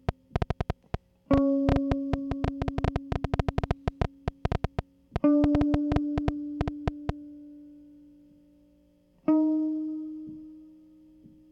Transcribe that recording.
(no speech)